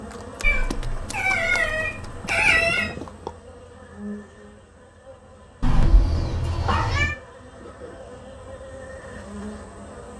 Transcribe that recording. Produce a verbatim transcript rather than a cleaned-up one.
(no speech)